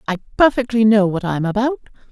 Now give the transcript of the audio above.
I perfectly know what I'm about.